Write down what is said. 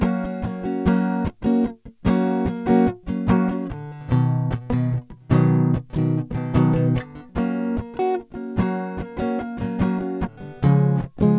(no speech)